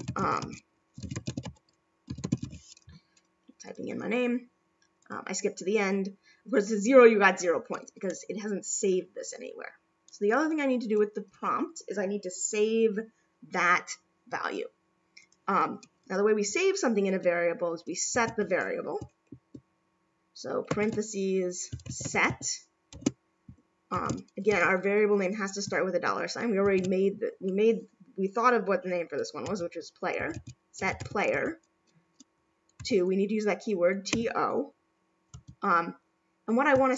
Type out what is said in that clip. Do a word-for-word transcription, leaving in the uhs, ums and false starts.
um, typing in my name. Um, I skipped to the end. Of course, it's zero, you got zero points because it hasn't saved this anywhere. So the other thing I need to do with the prompt is I need to save that value. Um, now, the way we save something in a variable is we set the variable. So parentheses set. Um, again, our variable name has to start with a dollar sign. We already made the, we made, we thought of what the name for this one was, which was player. Set player. Two, we need to use that keyword, T O. Um, and what I want to